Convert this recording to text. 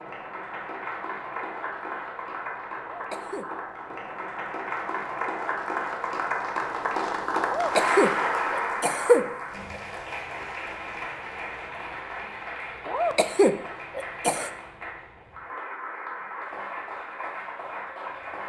(no speech)